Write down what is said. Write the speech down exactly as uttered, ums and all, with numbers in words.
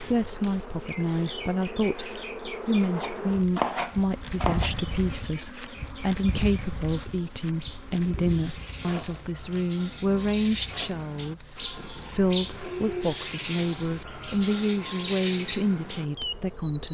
Bless my pocket knife, but I thought you meant we might be dashed to pieces and incapable of eating any dinner. Out of this room were ranged shelves filled with boxes labelled in the usual way to indicate their contents.